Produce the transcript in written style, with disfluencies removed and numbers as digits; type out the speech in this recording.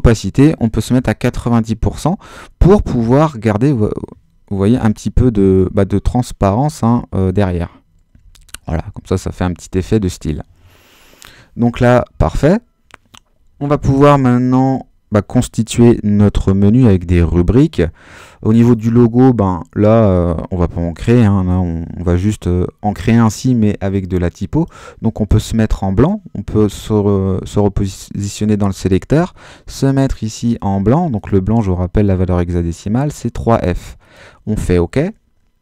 opacité, on peut se mettre à 90% pour pouvoir garder, vous voyez, un petit peu de transparence derrière. Voilà, comme ça, ça fait un petit effet de style. Donc là, parfait. On va pouvoir maintenant constituer notre menu avec des rubriques. Au niveau du logo, là, on va pas en créer, là, on va juste en créer ainsi, mais avec de la typo. Donc on peut se mettre en blanc, on peut se repositionner dans le sélecteur, se mettre ici en blanc. Donc le blanc, je vous rappelle, la valeur hexadécimale, c'est 3F. On fait OK.